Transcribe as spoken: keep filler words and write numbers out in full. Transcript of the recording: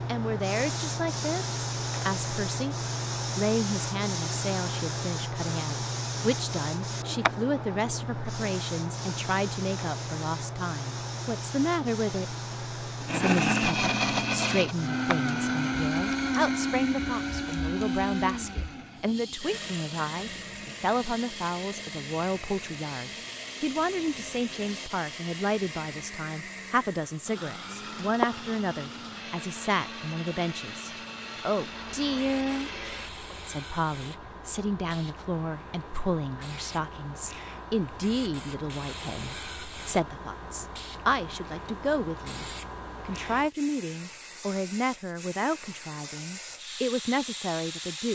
"And were theirs just like this?" asked Percy, laying his hand on a sail she had finished cutting out; which done, she flew at the rest of her preparations, and tried to make up for lost time. "What's the matter with it?" said Mrs. Pepper, straightening her things on the bureau. Out sprang the fox from her little brown basket, and in the twinkling of an eye he fell upon the fowls of the royal poultry yard. He had wandered into Saint James's Park, and had lighted by this time half a dozen cigarettes, one after another, as he sat on one of the benches. "Oh, dear!" said Polly, sitting down on the floor and pulling on her stockings. "Indeed, little white hen," said the fox, "I should like to go with you." Contrived a meeting, or had met her without contriving, it was necessary that the Duke